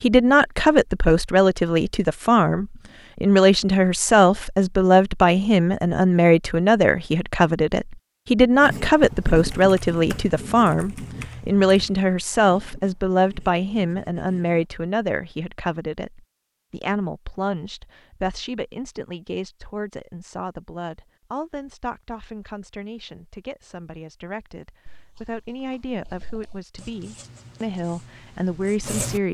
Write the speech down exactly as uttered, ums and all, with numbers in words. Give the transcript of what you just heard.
He did not covet the post relatively to the farm. In relation to herself, as beloved by him and unmarried to another, he had coveted it. He did not covet the post relatively to the farm. In relation to herself, as beloved by him and unmarried to another, he had coveted it. The animal plunged. Bathsheba instantly gazed towards it and saw the blood. All then stalked off in consternation to get somebody as directed, without any idea of who it was to be, the hill, and the wearisome series